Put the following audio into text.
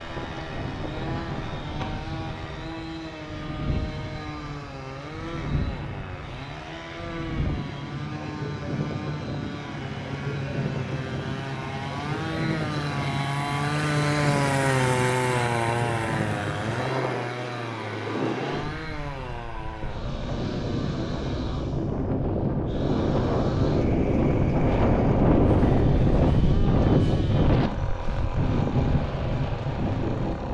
(no speech)